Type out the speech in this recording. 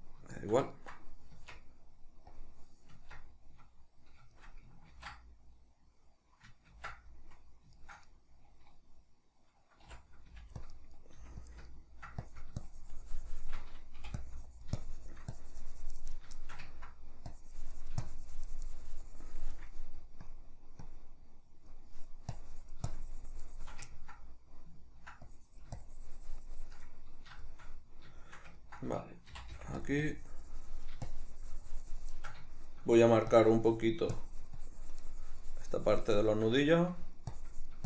Et voilà. Vale, aquí voy a marcar un poquito esta parte de los nudillos.